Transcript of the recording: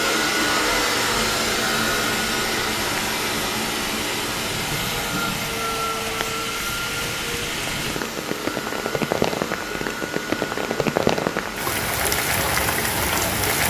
(no speech)